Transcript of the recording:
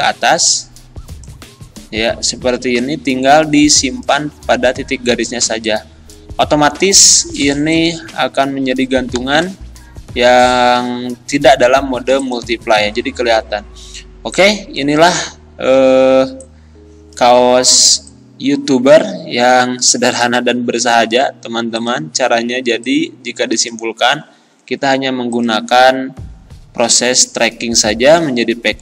ke atas. Ya, seperti ini, tinggal disimpan pada titik garisnya saja. Otomatis ini akan menjadi gantungan yang tidak dalam mode multiply, jadi kelihatan. Oke, inilah kaos YouTuber yang sederhana dan bersahaja, teman-teman. Caranya jadi jika disimpulkan, kita hanya menggunakan proses tracking saja menjadi pack